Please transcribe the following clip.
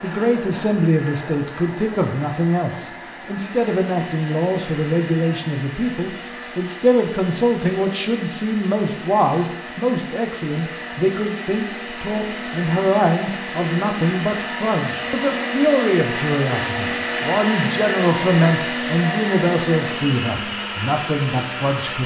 The Great Assembly of the States could think of nothing else. Instead of enacting laws for the regulation of the people, instead of consulting what should seem most wise, most excellent, they could think, talk, and harangue of nothing but fudge. It was a fury of curiosity, one general ferment and universal fever. Nothing but fudge could